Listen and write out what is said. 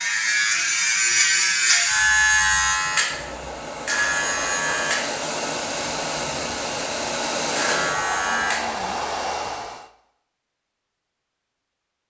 (no speech)